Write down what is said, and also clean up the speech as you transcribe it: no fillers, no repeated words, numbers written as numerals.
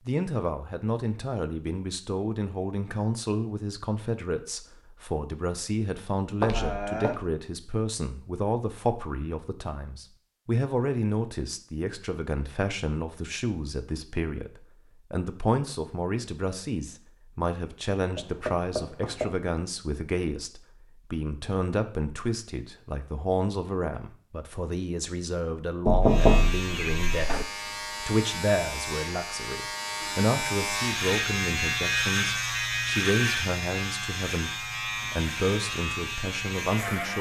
The interval had not entirely been bestowed in holding council with his confederates, for de Bracy had found leisure to decorate his person with all the foppery of the times. We have already noticed the extravagant fashion of the shoes at this period, and the points of Maurice de Bracy's might have challenged the prize of extravagance with the gayest, being turned up and twisted like the horns of a ram. But for thee is reserved a long and lingering death, to which theirs were luxury. And after a few broken interjections, she raised her hands to heaven and burst into a passion of uncontrollable